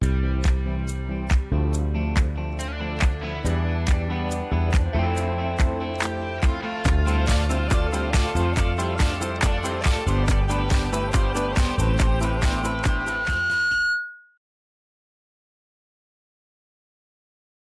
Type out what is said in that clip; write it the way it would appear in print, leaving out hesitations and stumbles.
(no speech)